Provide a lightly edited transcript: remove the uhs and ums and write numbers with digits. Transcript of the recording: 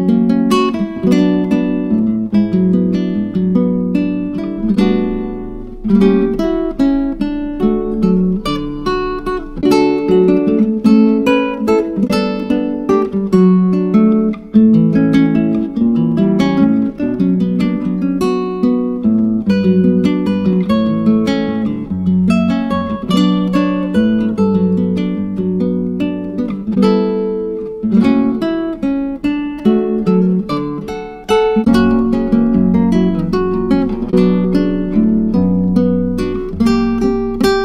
(no speech)